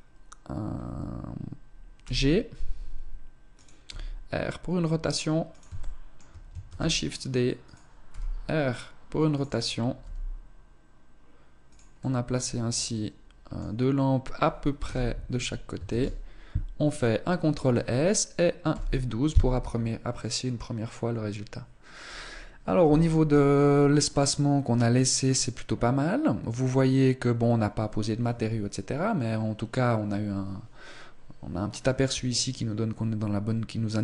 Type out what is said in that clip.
G, R pour une rotation, un Shift D, R pour une rotation. On a placé ainsi 2 lampes à peu près de chaque côté. On fait un CTRL S et un F12 pour apprécier une première fois le résultat. Alors au niveau de l'espacement qu'on a laissé, c'est plutôt pas mal. Vous voyez que bon, on n'a pas posé de matériaux, etc. Mais en tout cas, on a un petit aperçu ici qui nous donne qu'on est dans la bonne, qui nous indique